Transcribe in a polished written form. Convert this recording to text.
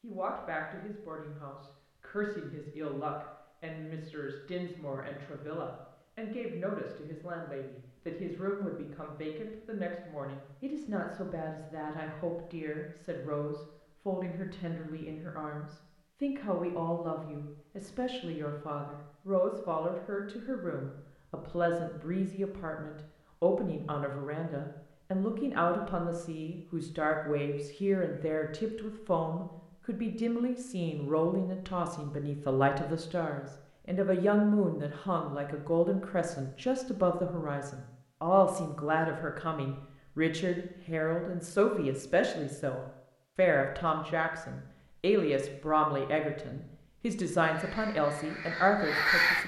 He walked back to his boarding house, cursing his ill luck and Messrs. Dinsmore and Travilla, and gave notice to his landlady that his room would become vacant the next morning. "It is not so bad as that, I hope, dear," said Rose, folding her tenderly in her arms. "Think how we all love you, especially your father." Rose followed her to her room, a pleasant, breezy apartment, opening on a veranda, and looking out upon the sea, whose dark waves, here and there tipped with foam, could be dimly seen rolling and tossing beneath the light of the stars, and of a young moon that hung like a golden crescent just above the horizon. All seemed glad of her coming, Richard, Harold, and Sophie especially so, fair of Tom Jackson, alias Bromley Egerton, his designs upon Elsie, and Arthur's participation.